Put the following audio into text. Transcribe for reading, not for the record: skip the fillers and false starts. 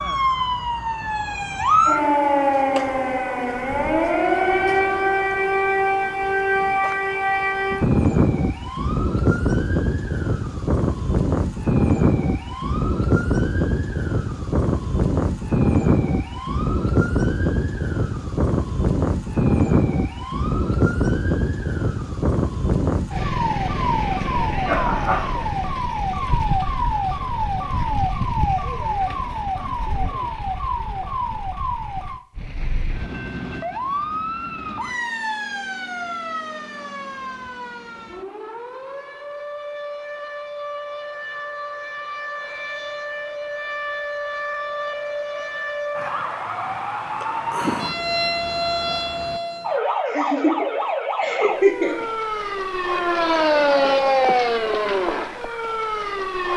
(no speech)